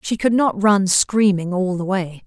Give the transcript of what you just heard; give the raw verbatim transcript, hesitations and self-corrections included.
She could not run screaming all the way.